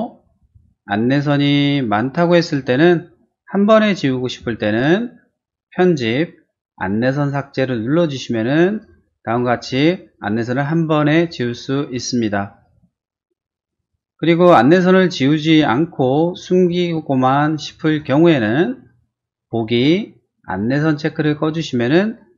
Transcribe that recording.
안내선이 많다고 했을 때는 한 번에 지우고 싶을 때는 편집 안내선 삭제를 눌러주시면은 다음과 같이 안내선을 한 번에 지울 수 있습니다. 그리고 안내선을 지우지 않고 숨기고만 싶을 경우에는 보기 안내선 체크를 꺼주시면은